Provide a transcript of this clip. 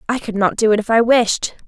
I could not do it if I wished.